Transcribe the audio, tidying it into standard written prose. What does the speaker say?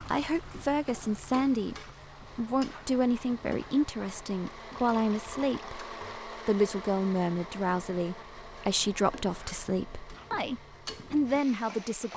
I hope Fergus and Sandy won't do anything very interesting while I'm asleep," the little girl murmured drowsily as she dropped off to sleep. And then how the disagreement